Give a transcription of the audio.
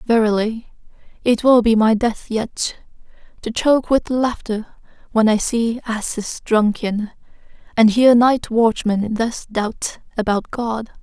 Verily, it will be my death yet, to choke with laughter when I see asses drunken, and hear night watchmen thus doubt about God.